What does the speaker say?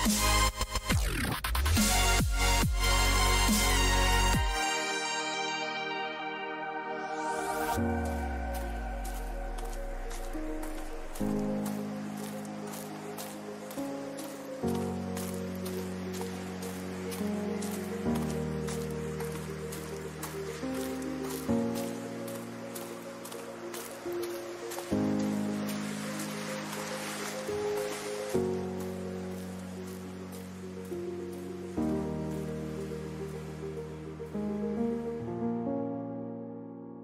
(no speech)